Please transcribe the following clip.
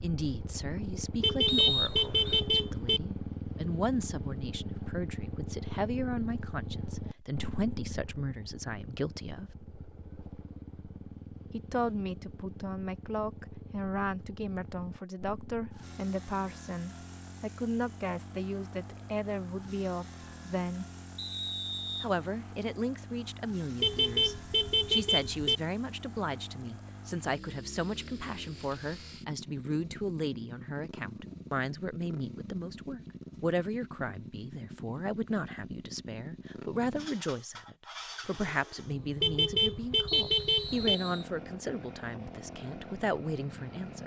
"Indeed, sir, you speak like an oracle," answered the lady, "and one subornation of perjury would sit heavier on my conscience than 20 such murders as I am guilty of." He told me to put on my cloak and run to Gimmerton for the doctor and the parson. I could not guess the use that either would be of then. However, it at length reached Amelia's ears. She said she was very much obliged to me, since I could have so much compassion for her as to be rude to a lady on her account. Minds where it may meet with the most work. Whatever your crime be, therefore, I would not have you despair, but rather rejoice at it, for perhaps it may be the means of your being called. He ran on for a considerable time with this cant, without waiting for an answer.